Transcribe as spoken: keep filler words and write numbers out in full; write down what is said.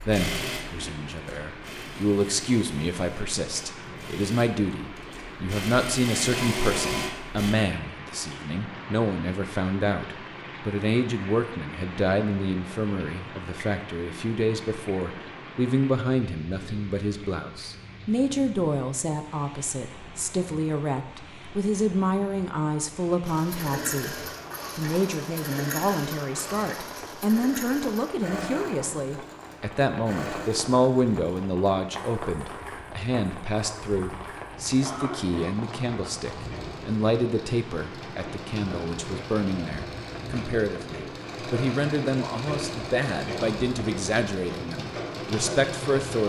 Then, resumed Javert, you will excuse me if I persist. It is my duty. You have not seen a certain person, a man, this evening. No one ever found out. But an aged workman had died in the infirmary of the factory a few days before, leaving behind him nothing but his blouse. Major Doyle sat opposite, stiffly erect, with his admiring eyes full upon Patsy. The Major gave an involuntary start, and then turned to look at him curiously. At that moment, the small window in the lodge opened. A hand passed through, seized the key and the candlestick, and lighted the taper at the candle which was burning there, comparatively. But he rendered them almost bad by dint of exaggerating them. Respect for authority